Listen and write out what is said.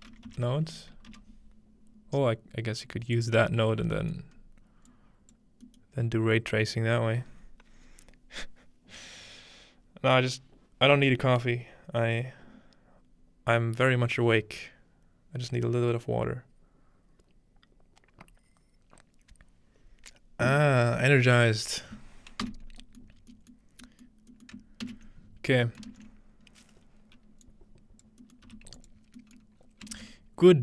nodes. Oh, I guess you could use that node and then do ray tracing that way. No, I don't need a coffee. I'm very much awake. I just need a little bit of water. Ah, energized. Okay. Good